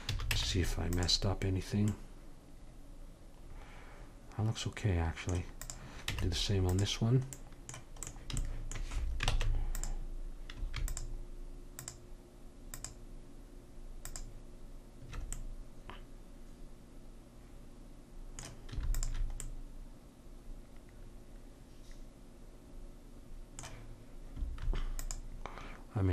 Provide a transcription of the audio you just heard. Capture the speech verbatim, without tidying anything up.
See if I messed up anything. That looks okay, actually. Do the same on this one.